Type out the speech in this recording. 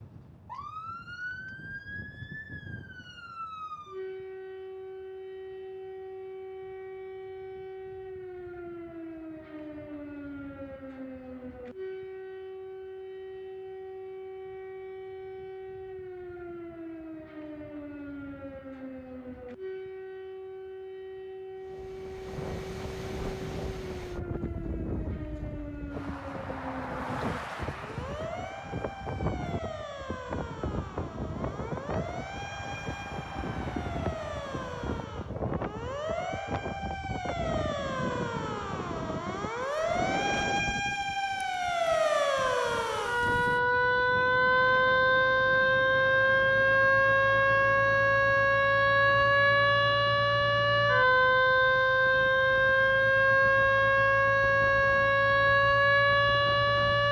(no speech)